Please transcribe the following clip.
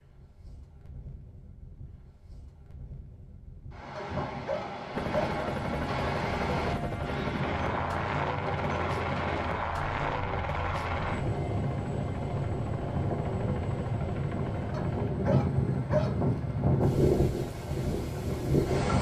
(no speech)